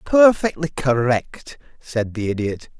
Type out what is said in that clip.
Perfectly correct, said the idiot.